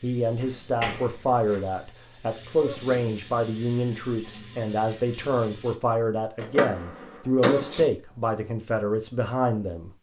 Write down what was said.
He and his staff were fired at close range by the Union troops, and as they turned were fired at again through a mistake by the Confederates behind them.